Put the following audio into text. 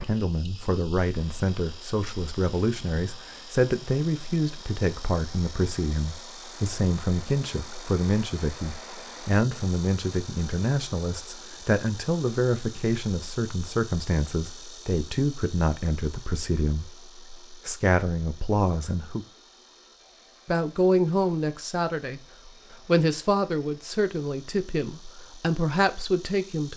Kendelman, for the Right and Centre Socialist Revolutionaries, said that they refused to take part in the procedure. The same from Kinshuk for the Mensheviki, and from the Mensheviki internationalists, that until the verification of certain circumstances, they too could not enter the Presidium. Scattering applause and hoop. About going home next Saturday, when his father would certainly tip him, and perhaps would take him to